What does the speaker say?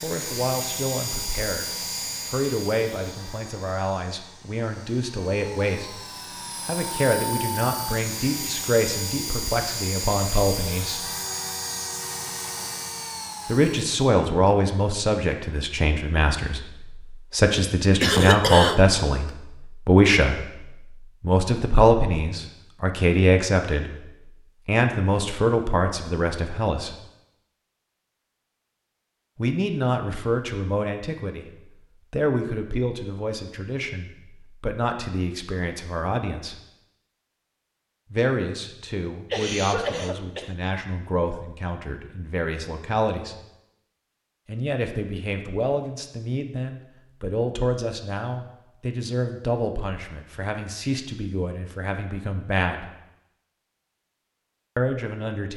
or if, while still unprepared, hurried away by the complaints of our allies, we are induced to lay it waste, have a care that we do not bring deep disgrace and deep perplexity upon Peloponnese. The richest soils were always most subject to this change of masters, such as the district now called Thessaly, Boeotia, most of the Peloponnese, Arcadia excepted, and the most fertile parts of the rest of Hellas. We need not refer to remote antiquity. There we could appeal to the voice of tradition, but not to the experience of our audience. Various, too, were the obstacles which the national growth encountered in various localities. And yet if they behaved well against the Mede then, but ill towards us now, they deserve double punishment for having ceased to be good and for having become bad. Marriage of an undertaking